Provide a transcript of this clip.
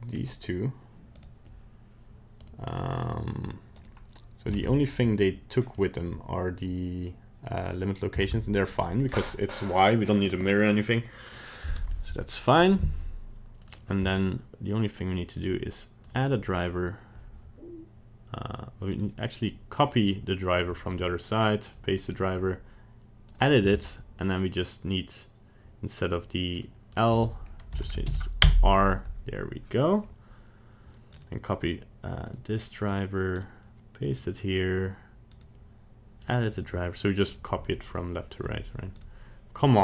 these two. So the only thing they took with them are the limit locations, and they're fine because it's Y. We don't need to mirror anything, so that's fine. And then the only thing we need to do is add a driver. We actually copy the driver from the other side, paste the driver, edit it, and then we just need, instead of the L, just change to R. There we go. And copy this driver, paste it here, edit the driver. So we just copy it from left to right, right? Come on.